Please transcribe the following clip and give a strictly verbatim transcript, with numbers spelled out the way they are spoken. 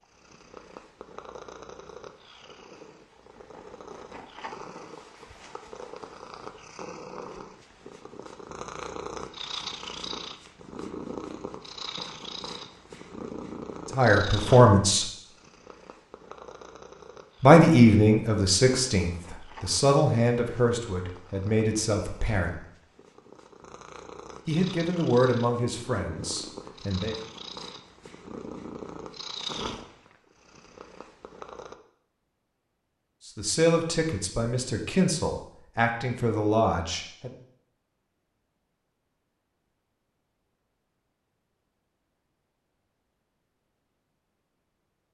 Tire performance. By the evening of the sixteenth, the subtle hand of Hurstwood had made itself apparent. He had given the word among his friends, and they... The sale of tickets by Mister Kinsel, acting for the lodge, had